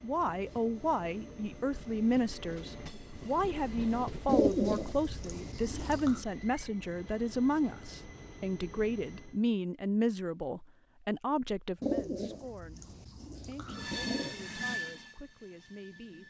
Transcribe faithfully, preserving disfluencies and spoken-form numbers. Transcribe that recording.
Why, oh why, ye earthly ministers, why have ye not followed more closely this heaven-sent messenger that is among us, being degraded, mean, and miserable, an object of men's scorn, anxious only to retire as quickly as may be